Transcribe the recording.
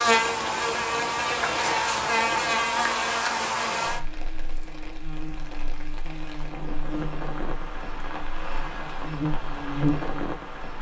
(no speech)